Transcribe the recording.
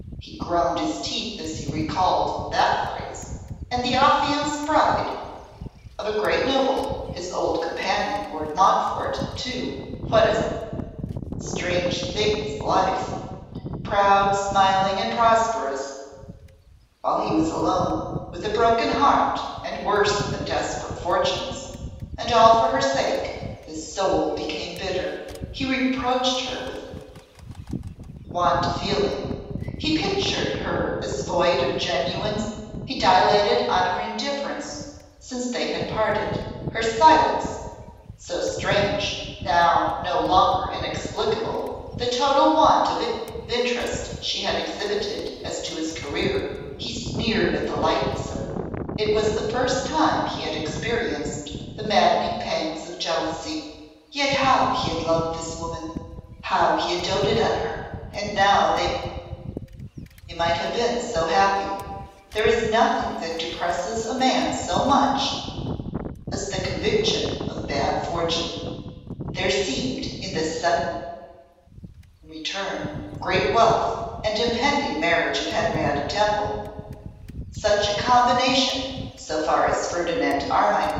He ground his teeth as he recalled that phrase, and the obvious pride of a great noble, his old companion Lord Montfort, too. What is it? Strange things, life. Proud, smiling, and prosperous. While he was alone, with a broken heart, and worse than desperate fortunes, and all for her sake, his soul became bitter. He reproached her with want of feeling. He pictured her as void of genuine. He dilated on her indifference since they had parted, her silence, so strange, now no longer inexplicable, the total want of interest she had exhibited as to his career. He sneered at the lightness of her. It was the first time he had experienced the maddening pangs of jealousy. Yet how he had loved this woman, how he had doted on her, and now they might have been so happy. There is nothing that depresses a man so much as the conviction of bad fortune. There seemed, in this sudden return, great wealth, and impending marriage of Henrietta Temple, such a combination, so far as Ferdinand Armine